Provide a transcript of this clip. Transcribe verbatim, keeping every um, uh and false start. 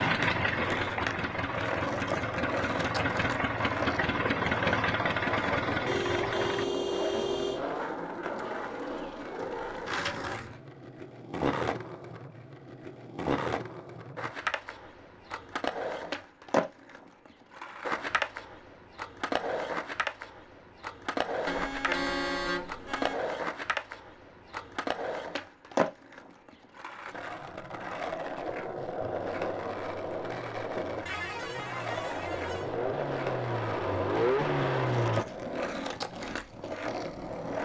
(no speech)